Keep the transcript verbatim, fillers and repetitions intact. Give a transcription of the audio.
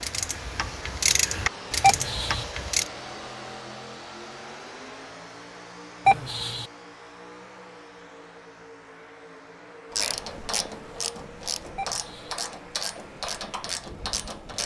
(no speech)